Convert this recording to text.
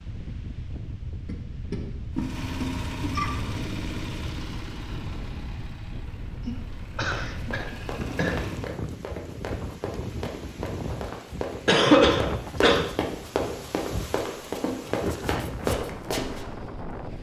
(no speech)